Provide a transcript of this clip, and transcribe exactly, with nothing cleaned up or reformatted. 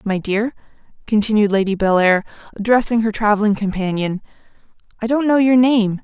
My dear," continued Lady Belair, addressing her traveling companion, "I don't know your name.